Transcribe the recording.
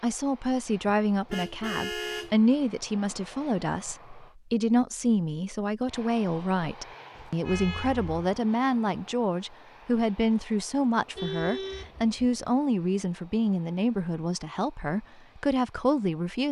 I saw Percy driving up in a cab and knew that he must have followed us. He did not see me, so I got away all right. It was incredible that a man like George, who had been through so much for her, and whose only reason for being in the neighborhood was to help her, could have coldly refused